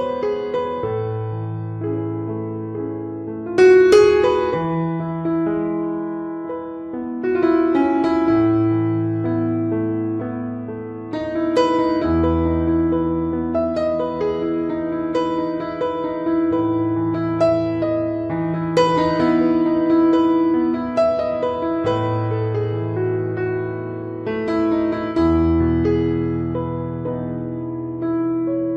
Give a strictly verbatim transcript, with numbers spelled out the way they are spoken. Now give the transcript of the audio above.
(no speech)